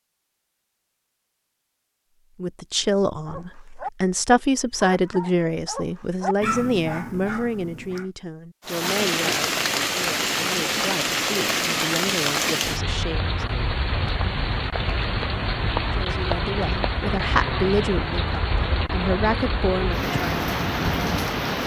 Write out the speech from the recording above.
with the chill on, and Stuffy subsided luxuriously, with his legs in the air, murmuring in a dreamy tone, while Maggie glad to see it, as the younger one slipped his shades. Josie led the way, with her hat belligerently cocked, and her racket borne like a triumph.